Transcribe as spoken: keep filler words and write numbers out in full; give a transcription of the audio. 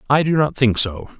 I do not think so.